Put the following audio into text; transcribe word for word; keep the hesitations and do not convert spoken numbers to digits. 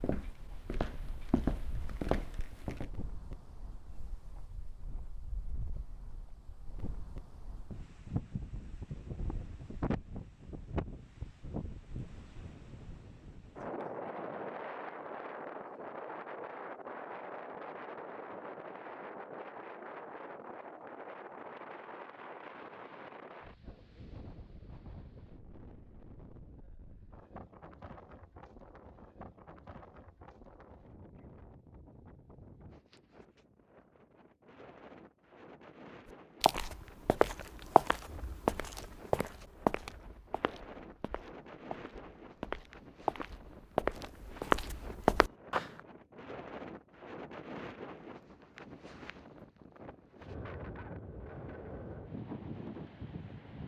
(no speech)